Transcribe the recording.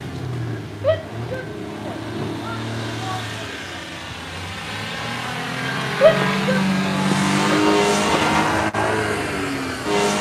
(no speech)